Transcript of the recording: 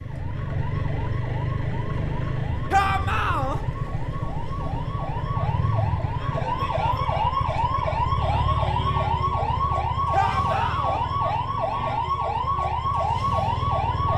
Come on!